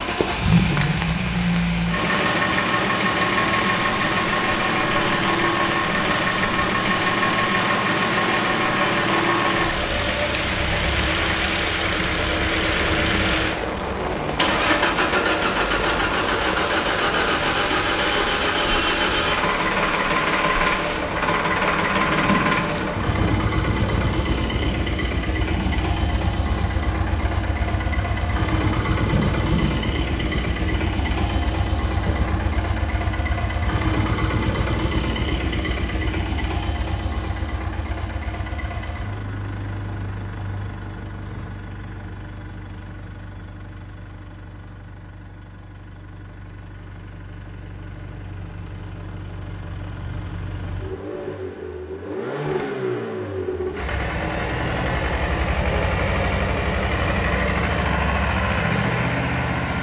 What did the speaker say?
(no speech)